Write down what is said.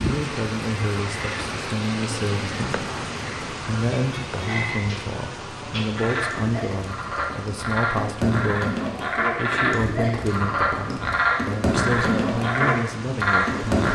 It doesn't inherit his steps, sustaining the sail behind. And then the whole thing fall, and the boats undrawn, with a small postern door, which he opened to admit the party. The legislation of the room is loving it.